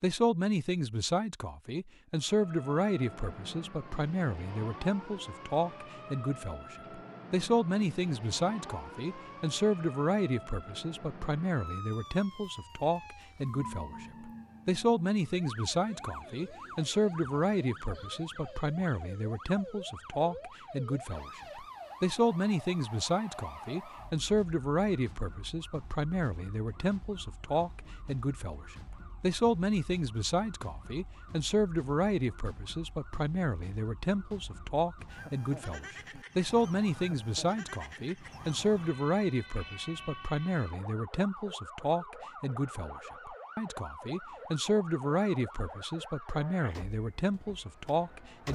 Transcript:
They sold many things besides coffee and served a variety of purposes, but primarily they were temples of talk and good fellowship. They sold many things besides coffee and served a variety of purposes, but primarily they were temples of talk and good fellowship. They sold many things besides coffee and served a variety of purposes, but primarily they were temples of talk and good fellowship. They sold many things besides coffee and served a variety of purposes, but primarily they were temples of talk and good fellowship. They sold many things besides coffee and served a variety of purposes, but primarily they were temples of talk and good fellowship. They sold many things besides coffee and served a variety of purposes, but primarily they were temples of talk and good fellowship. Besides coffee and served a variety of purposes, but primarily they were temples of talk and